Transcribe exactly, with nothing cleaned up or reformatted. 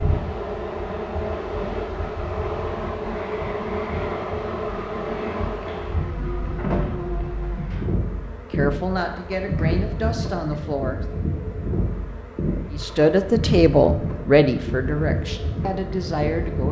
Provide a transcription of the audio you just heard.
Careful not to get a grain of dust on the floor. He stood at the table, ready for direction. He had a desire to go